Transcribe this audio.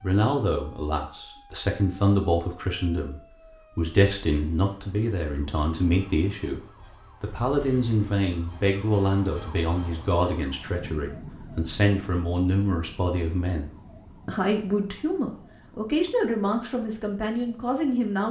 Rinaldo, alas, the second thunderbolt of Christendom, was destined not to be there in time to meet the issue. The paladins in vain begged Orlando to be on his guard against treachery, and send for a more numerous body of men. High good humour, occasional remarks from his companion causing him now